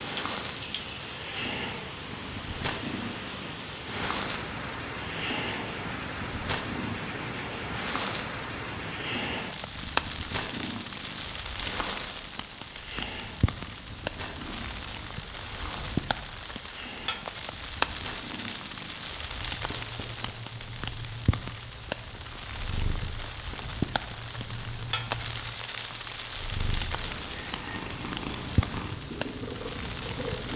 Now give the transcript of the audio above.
(no speech)